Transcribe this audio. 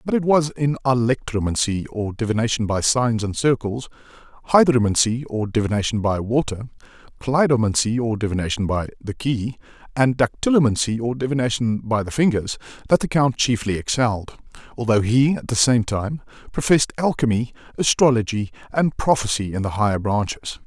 but it was in alectromancy, or divination by signs and circles, hydromancy, or divination by water, cleidomancy, or divination by the key, and dactylomancy, or divination by the fingers, that the Count chiefly excelled, although he, at the same time, professed alchemy, astrology, and prophecy in the higher branches.